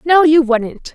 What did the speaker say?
No, you wouldn't.